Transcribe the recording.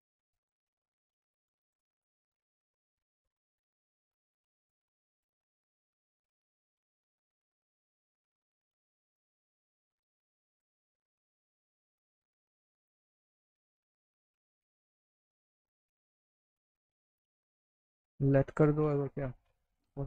late कर दो, अगर क्या